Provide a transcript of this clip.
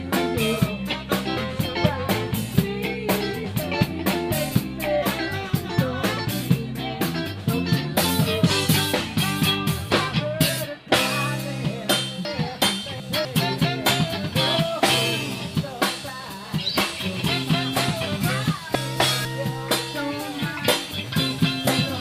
(no speech)